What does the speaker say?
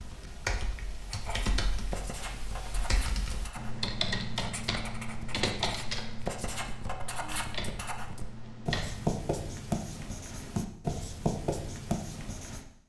(no speech)